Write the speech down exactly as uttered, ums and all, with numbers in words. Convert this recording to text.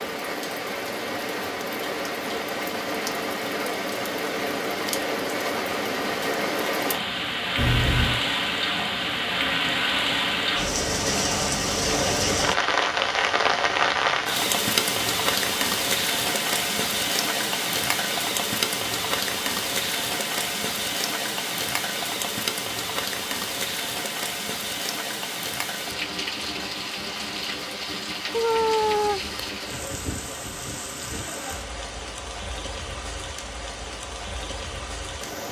(no speech)